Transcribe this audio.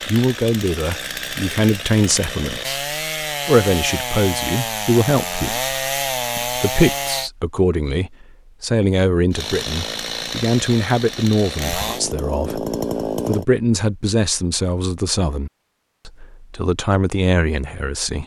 You will go thither, you can obtain settlements, or if any should oppose you, we will help you. The Picts, accordingly, sailing over into Britain, began to inhabit the northern parts thereof, for the Britons had possessed themselves of the southern, till the time of the Arian heresy.